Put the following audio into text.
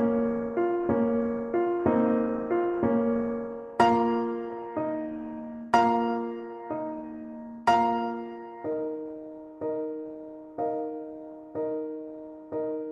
(no speech)